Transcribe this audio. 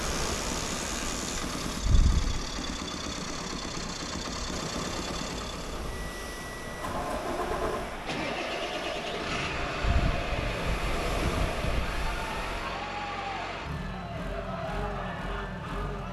(no speech)